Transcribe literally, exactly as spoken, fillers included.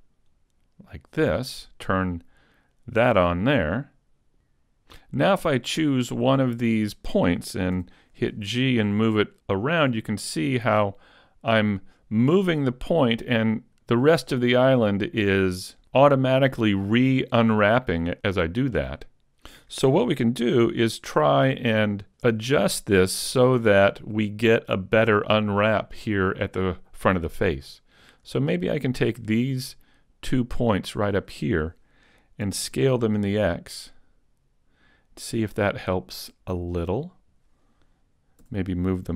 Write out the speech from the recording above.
like this, turn that on there. Now if I choose one of these points and hit G and move it around, you can see how I'm moving the point and the rest of the island is automatically re-unwrapping as I do that. So what we can do is try and adjust this so that we get a better unwrap here at the front of the face. So maybe I can take these two points right up here and scale them in the X. See if that helps a little. Maybe move them